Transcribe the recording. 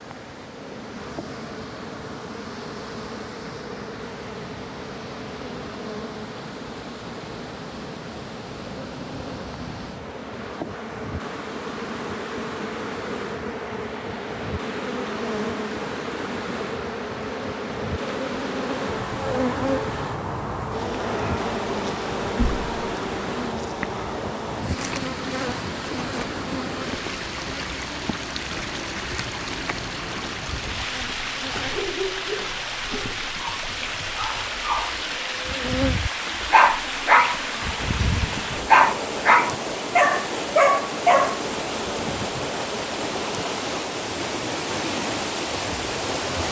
(no speech)